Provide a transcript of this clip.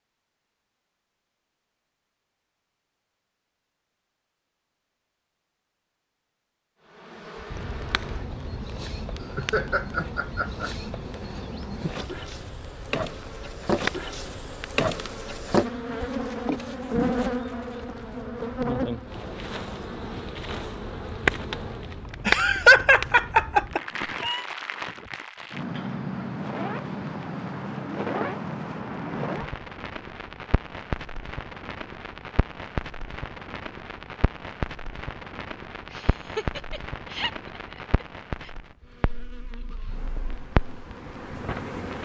Nothing.